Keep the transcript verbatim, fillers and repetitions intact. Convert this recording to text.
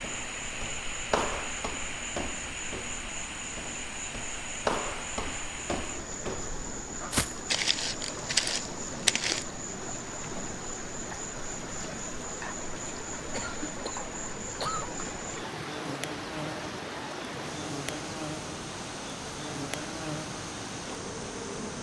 (no speech)